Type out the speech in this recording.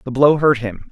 The blow hurt him,